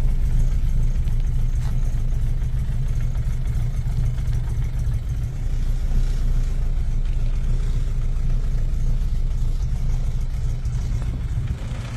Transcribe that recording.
(no speech)